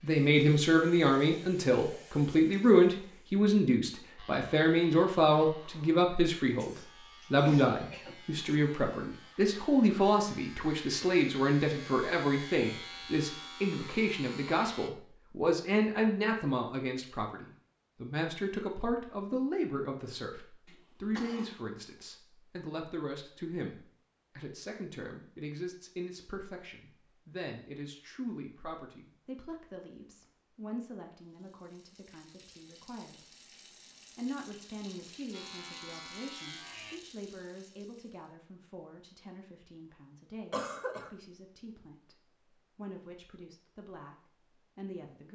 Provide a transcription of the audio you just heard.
They made him serve in the army until, completely ruined, he was induced, by fair means or foul, to give up his freehold. La Boullaye, History of Property. This holy philosophy, to which the slaves were indebted for everything, this invocation of the gospel, was an anathema against property. The master took a part of the labor of the serf, 3 days for instance, and left the rest to him. At its second term it exists in its perfection. Then it is truly property. They pluck the leaves, one selecting them according to the kinds of tea required. And notwithstanding the tediousness of the operation, each laborer is able to gather from 4 to 10 or 15 pounds a day, a species of tea plant, one of which produced the black, and the other the